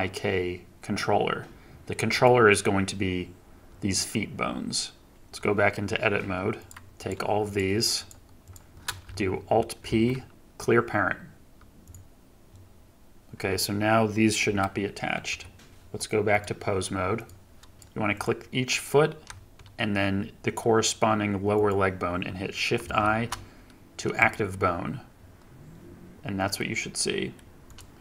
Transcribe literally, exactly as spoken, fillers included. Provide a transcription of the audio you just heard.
I K controller. The controller is going to be these feet bones. Let's go back into edit mode, take all of these, do Alt P, clear parent. Okay, so now these should not be attached. Let's go back to pose mode. You want to click each foot and then the corresponding lower leg bone and hit Shift I to active bone. And that's what you should see.